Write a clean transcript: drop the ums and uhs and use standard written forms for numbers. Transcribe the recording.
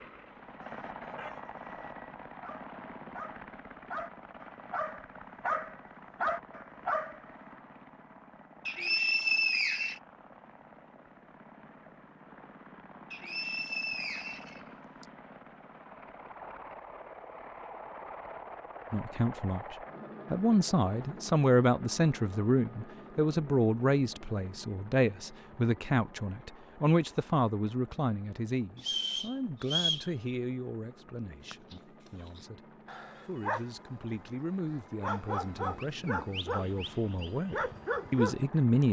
Not count for much. At one side, somewhere about the centre of the room, there was a broad raised place or dais with a couch on it, on which the father was reclining at his ease. "I'm glad to hear your explanation," he answered, "for it has completely removed the unpleasant impression caused by your former way." He was ignominious